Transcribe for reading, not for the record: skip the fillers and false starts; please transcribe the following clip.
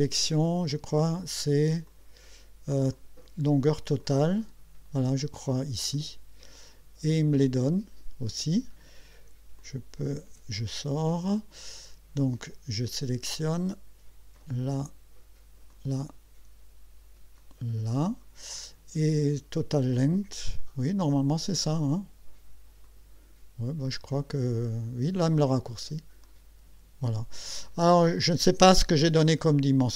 Sélection, je crois, c'est longueur totale. Voilà, je crois ici. Et il me les donne aussi. Je sors. Donc, je sélectionne là, là, là. Et total length. Oui, normalement, c'est ça. Hein. Ouais, bah, je crois que... Oui, là, il me l'a raccourci. Voilà. Alors, je ne sais pas ce que j'ai donné comme dimension.